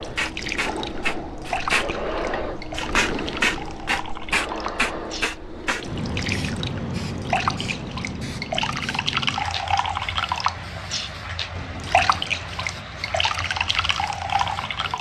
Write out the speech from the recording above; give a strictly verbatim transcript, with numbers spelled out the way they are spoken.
(no speech)